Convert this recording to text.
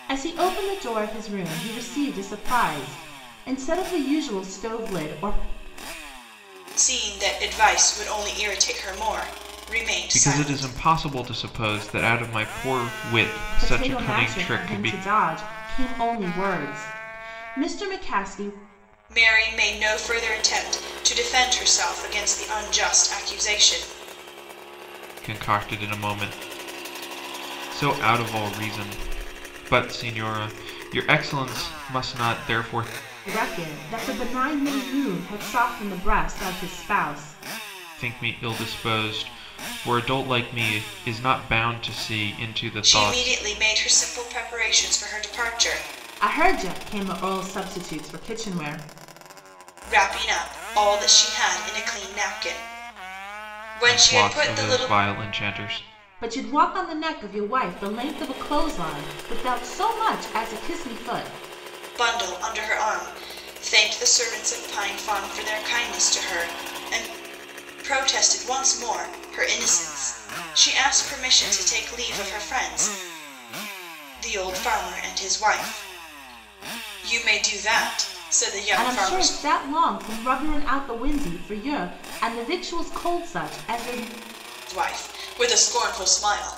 As he opened the door of his room, he received a surprise. Instead of the usual stove lid or... Seeing that advice would only irritate her more, remained silent. Because it is impossible to suppose that out of my poor wit such a cunning trick could be... to dodge came only words. Mr. McCaskey... Mary made no further attempt to defend herself against the unjust accusation. Concocted in a moment. So out of all reason. But, Signora, your Excellence must not therefore... reckon that the benign little wound had softened the breast of his spouse. Think me ill-disposed, for a dolt like me is not bound to see into the thoughts... She immediately made her simple preparations for her departure. I heard ya, came the Earl's substitutes for kitchenware. Wrapping up all that she had in a clean napkin. When she had put the little... vile enchanters. But you'd walk on the neck of your wife the length of a clothesline without so much as a kiss-me foot. Bundle under her arm, thanked the servants of Pine Farm for their kindness to her, and protested once more her innocence. She asked permission to take leave of her friends, the old farmer and his wife. You may do that, said the young farmer. And I'm sure it's that long from rubbing out the windy for you, and the victuals cold such as a... wife, with a scornful smile.